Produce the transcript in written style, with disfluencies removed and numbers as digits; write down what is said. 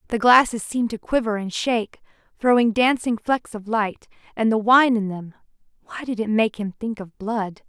The glasses seemed to quiver and shake, throwing dancing flecks of light, and the wine in them. Why did it make him think of blood?